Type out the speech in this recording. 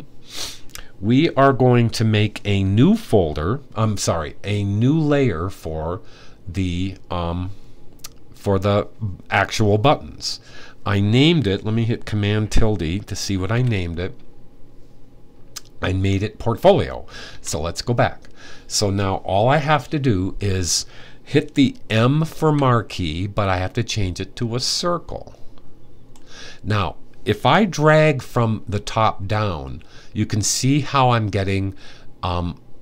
we are going to make a new folder, a new layer for the actual buttons. I named it, let me hit Command tilde to see what I named it. I made it portfolio. So let's go back. So now all I have to do is hit the M for marquee, but I have to change it to a circle. Now, if I drag from the top down, you can see how I'm getting